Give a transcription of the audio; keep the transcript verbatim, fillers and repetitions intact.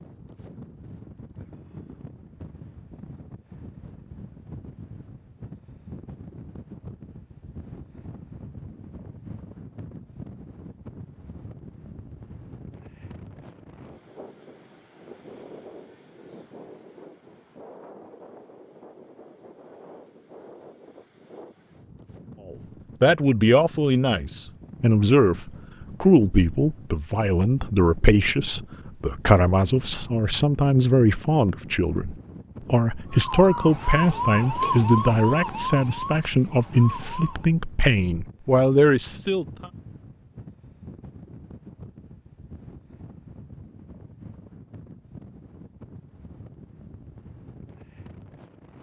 That would be awfully nice. And observe, cruel people, the violent, the rapacious, the Karamazovs are sometimes very fond of children. Our historical pastime is the direct satisfaction of inflicting pain, while there is still time.